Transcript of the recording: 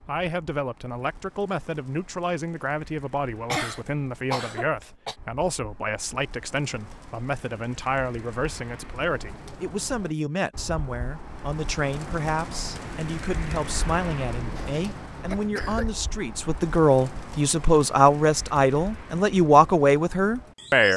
I have developed an electrical method of neutralizing the gravity of a body while it is within the field of the Earth, and also, by a slight extension, a method of entirely reversing its polarity. It was somebody you met somewhere, on the train perhaps, and you couldn't help smiling at him, eh? And when you're on the streets with the girl, do you suppose I'll rest idle and let you walk away with her? Fair.